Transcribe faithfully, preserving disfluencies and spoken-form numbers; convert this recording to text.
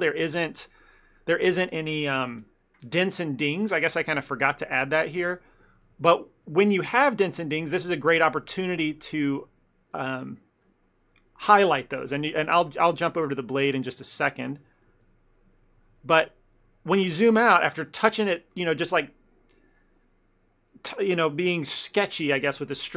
There isn't, there isn't any um, dents and dings. I guess I kind of forgot to add that here. But when you have dents and dings, this is a great opportunity to um, highlight those. And, and I'll, I'll jump over to the blade in just a second. But when you zoom out, after touching it, you know, just like, you know, being sketchy, I guess, with the stroke,